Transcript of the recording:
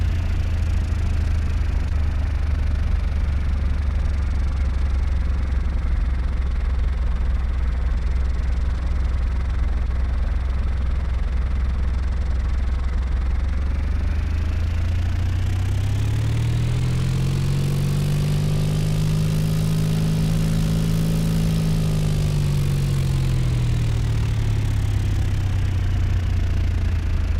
(no speech)